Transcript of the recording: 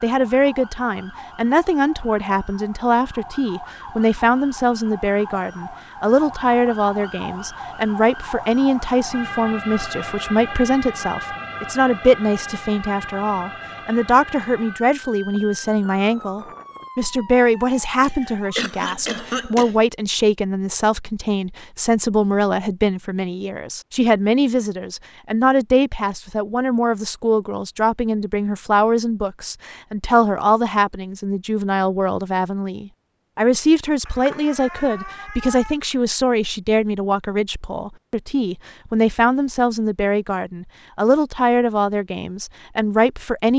They had a very good time, and nothing untoward happened until after tea, when they found themselves in the berry garden, a little tired of all their games, and ripe for any enticing form of mischief which might present itself. It's not a bit nice to faint after all, and the doctor hurt me dreadfully when he was setting my ankle. Mr. Barry, what has happened to her? She gasped, more white and shaken than the self-contained, sensible Marilla had been for many years. She had many visitors, and not a day passed without one or more of the schoolgirls dropping in to bring her flowers and books, and tell her all the happenings in the juvenile world of Avonlea. I received her as politely as I could, because I think she was sorry she dared me to walk a ridgepole. After tea, when they found themselves in the berry garden, a little tired of all their games, and ripe for any